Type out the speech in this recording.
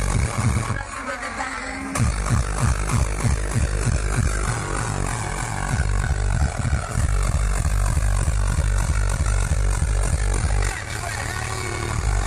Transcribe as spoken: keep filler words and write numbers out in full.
(no speech)